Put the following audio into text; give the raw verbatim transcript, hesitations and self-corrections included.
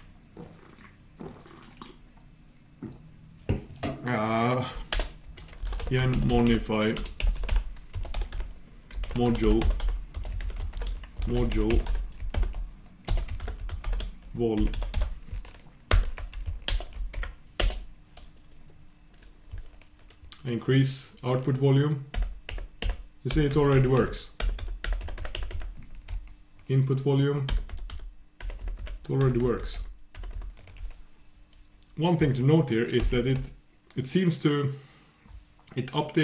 Uh, Yen Modify Module Module Vol increase output volume. You see it already works. Input volume, it already works. One thing to note here is that it it seems to it updates